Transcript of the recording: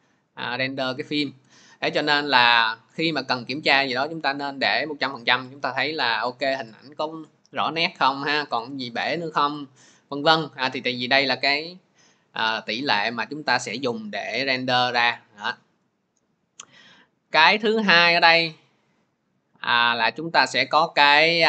render cái phim. Thế cho nên là khi mà cần kiểm tra gì đó chúng ta nên để 100%, chúng ta thấy là ok, hình ảnh có rõ nét không ha, còn gì bể nữa không, vân vân. Thì tại vì đây là cái tỷ lệ mà chúng ta sẽ dùng để render ra. Cái thứ hai ở đây là chúng ta sẽ có cái